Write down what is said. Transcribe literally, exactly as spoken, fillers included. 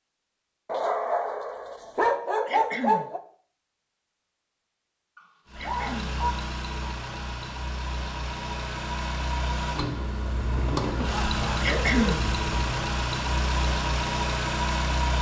(no speech)